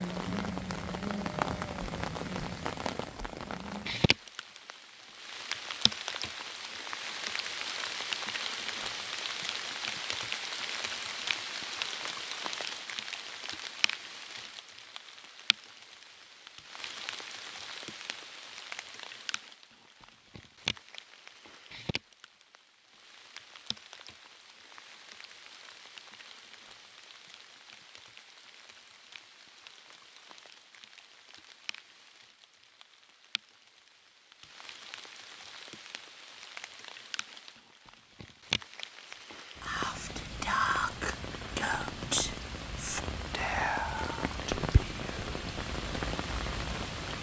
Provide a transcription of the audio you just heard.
Dare to be you.